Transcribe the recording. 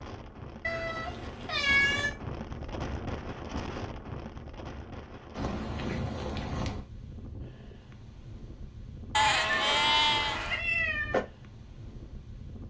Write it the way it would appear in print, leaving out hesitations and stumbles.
(no speech)